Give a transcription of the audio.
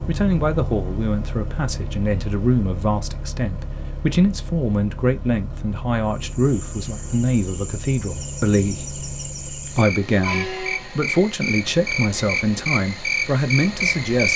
Returning by the hall, we went through a passage and entered a room of vast extent, which in its form and great length and high-arched roof was like the nave of a cathedral. I began, but fortunately checked myself in time, for I had meant to suggest